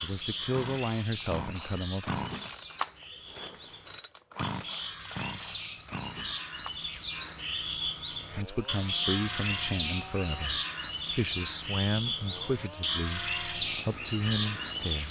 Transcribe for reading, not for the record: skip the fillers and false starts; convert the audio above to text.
was to kill the lion herself and cut him open. Prince would come free from enchantment forever. Fishes swam inquisitively up to him and stared.